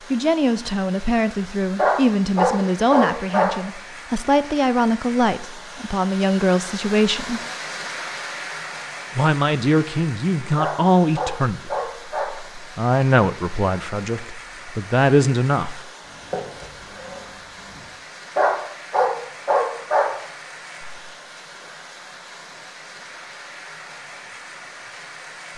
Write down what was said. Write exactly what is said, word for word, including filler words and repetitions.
Eugenio's tone apparently threw, even to Miss Miller's own apprehension, a slightly ironical light upon the young girl's situation. "Why, my dear king, you've got all eternity." "I know it," replied Frederick, "but that isn't enough."